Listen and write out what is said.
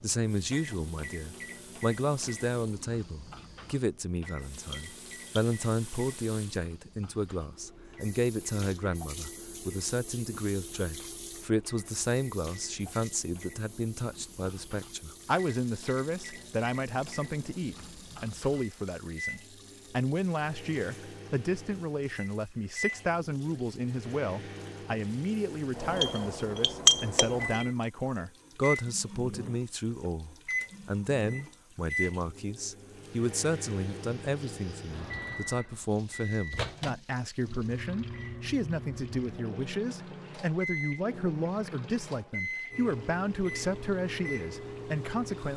The same as usual, my dear. My glass is there on the table. Give it to me, Valentine. Valentine poured the orangeade into a glass and gave it to her grandmother with a certain degree of dread, for it was the same glass she fancied that had been touched by the spectre. I was in the service that I might have something to eat, and solely for that reason. And when last year, a distant relation left me 6,000 rubles in his will, I immediately retired from the service and settled down in my corner. God has supported me through all. And then, my dear Marquise, he would certainly have done everything for me that I performed for him. Not ask your permission? She has nothing to do with your wishes. And whether you like her laws or dislike them, you are bound to accept her as she is, and consequently